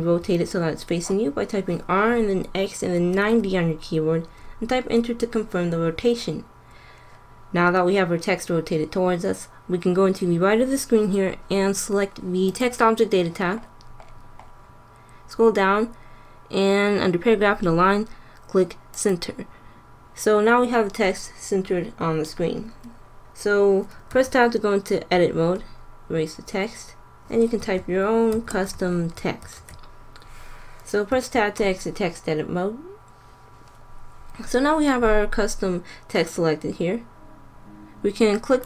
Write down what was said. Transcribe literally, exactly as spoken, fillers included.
Rotate it so that it's facing you by typing R and then X and then ninety on your keyboard and type enter to confirm the rotation. Now that we have our text rotated towards us, we can go into the right of the screen here and select the text object data tab. Scroll down and under paragraph and align, click center. So now we have the text centered on the screen. So press tab to go into edit mode, erase the text, and you can type your own custom text. So press tab to exit text edit mode. So now we have our custom text selected here. We can click